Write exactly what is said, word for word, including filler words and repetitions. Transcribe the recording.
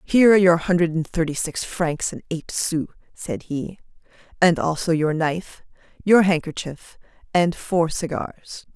"Here are your hundred and thirty-six francs and eight sous," said he, "and also your knife, your handkerchief, and four cigars."